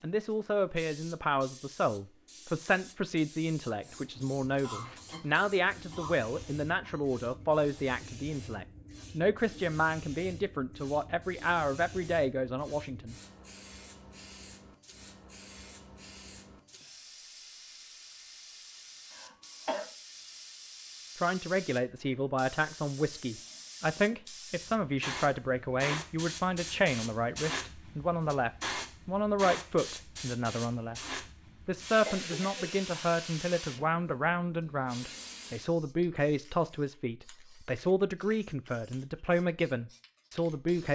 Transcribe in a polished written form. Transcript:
and this also appears in the powers of the soul, for sense precedes the intellect, which is more noble. Now the act of the will, in the natural order, follows the act of the intellect. No Christian man can be indifferent to what every hour of every day goes on at Washington. Trying to regulate this evil by a tax on whiskey. I think, if some of you should try to break away, you would find a chain on the right wrist, and one on the left, one on the right foot, and another on the left. This serpent does not begin to hurt until it has wound around and round. They saw the bouquets tossed to his feet. They saw the degree conferred and the diploma given. They saw the bouquet